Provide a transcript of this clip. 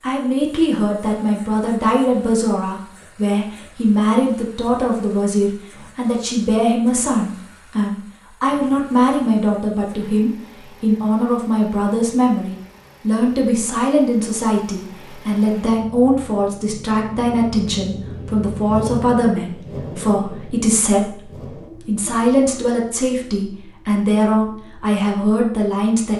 I've lately heard that my brother died at Basora, where he married the daughter of the Wazir, and that she bare him a son. And I will not marry my daughter but to him, in honor of my brother's memory. Learn to be silent in society, and let thine own faults distract thine attention from the faults of other men. For it is said, in silence dwelleth safety, and thereon I have heard the lines that